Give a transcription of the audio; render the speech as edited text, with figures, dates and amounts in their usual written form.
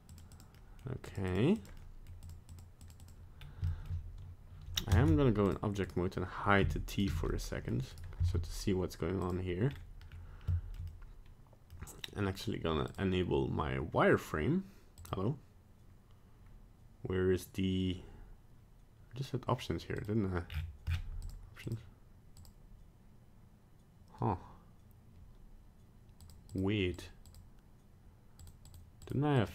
Okay. I am gonna go in object mode and hide the T for a second, so to see what's going on here. And actually gonna enable my wireframe. Hello. Where is the? I just had options here, didn't I? Options. Huh. Weird. Didn't I have